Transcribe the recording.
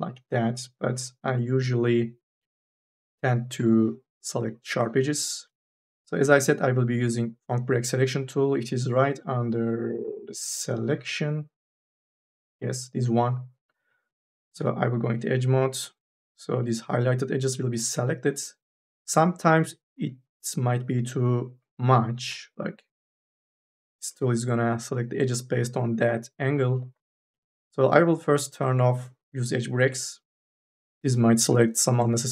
like that, but I usually tend to select sharp edges. So as I said, I will be using Func Break selection tool. It is right under the selection. Yes, this one. So I will go into edge mode. So these highlighted edges will be selected. Sometimes it might be too much, like this tool is gonna select the edges based on that angle. So I will first turn off use edge breaks. This might select some unnecessary